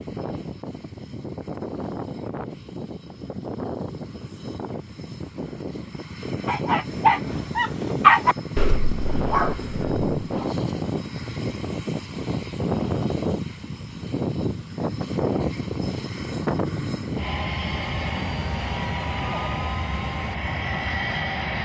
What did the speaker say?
(no speech)